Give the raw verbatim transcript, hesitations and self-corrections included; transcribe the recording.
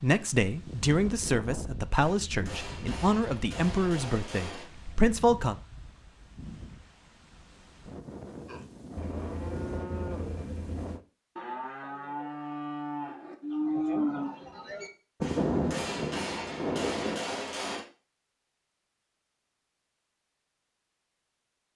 Next day, during the service at the palace church in honor of the Emperor's birthday, Prince Volkan